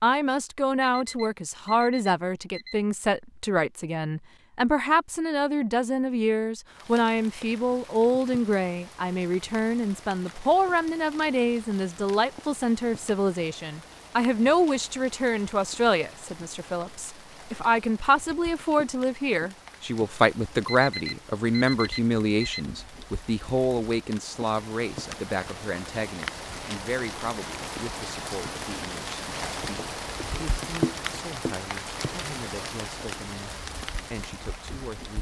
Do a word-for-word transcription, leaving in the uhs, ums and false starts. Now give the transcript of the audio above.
I must go now to work as hard as ever to get things set to rights again, and perhaps in another dozen of years, when I am feeble, old, and grey, I may return and spend the poor remnant of my days in this delightful centre of civilization. I have no wish to return to Australia, said Mister Phillips. If I can possibly afford to live here... She will fight with the gravity of remembered humiliations, with the whole awakened Slav race at the back of her antagonist, and very probably with the support of the English. He seemed so tired, having that he had spoken in, and she took two or three